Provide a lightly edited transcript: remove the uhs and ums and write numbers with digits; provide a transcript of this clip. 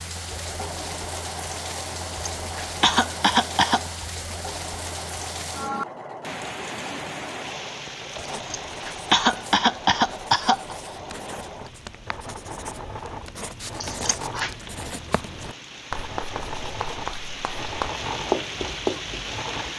(no speech)